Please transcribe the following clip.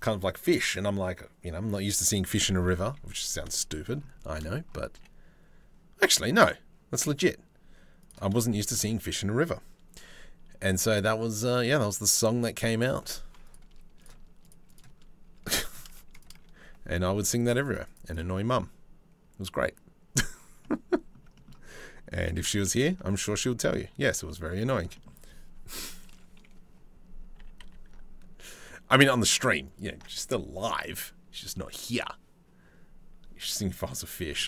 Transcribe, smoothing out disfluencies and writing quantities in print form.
kind of like fish, and I'm like, you know, I'm not used to seeing fish in a river, which sounds stupid, I know, but actually, no, that's legit. I wasn't used to seeing fish in a river. And so that was, yeah, that was the song that came out. And I would sing that everywhere and annoy Mum. It was great. And if she was here, I'm sure she would tell you. Yes, it was very annoying. I mean, on the stream. Yeah, she's still live. She's just not here. She's singing Files of Fish.